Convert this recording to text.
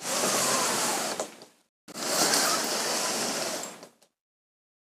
(no speech)